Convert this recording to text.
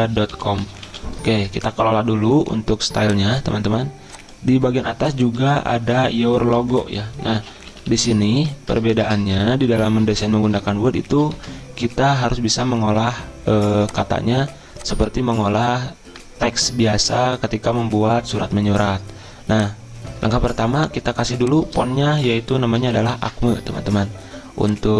Oke, kita kelola dulu untuk stylenya teman-teman. Di bagian atas juga ada your logo ya. Nah, di sini perbedaannya di dalam mendesain menggunakan Word itu kita harus bisa mengolah katanya seperti mengolah teks biasa ketika membuat surat menyurat. Nah, langkah pertama kita kasih dulu fontnya, yaitu namanya adalah Acme teman-teman. Untuk